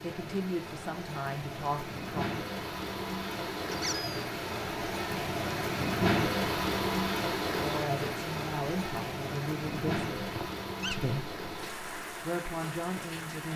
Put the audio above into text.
They continued for some time to talk and cry. Whereas it seemed now improbable they would visit today. Whereupon John Ames